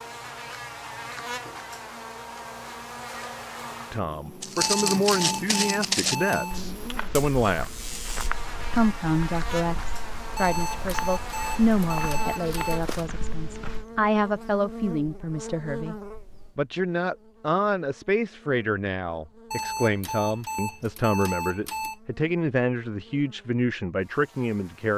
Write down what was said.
Tom, for some of the more enthusiastic cadets. Someone laughed. Come, Dr. X, cried Mr. Percival. No more wit at Lady Delacroix's expense. I have a fellow feeling for Mr. Hervey. But you're not on a space freighter now, exclaimed Tom, as Tom remembered it, had taken advantage of the huge Venusian by tricking him into carrying